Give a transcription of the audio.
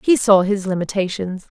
He saw his limitations.